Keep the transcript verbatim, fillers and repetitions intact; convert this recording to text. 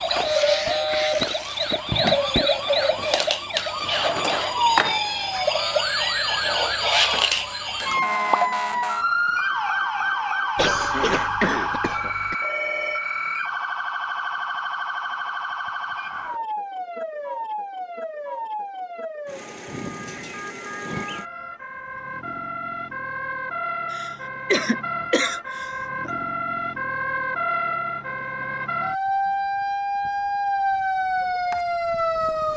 (no speech)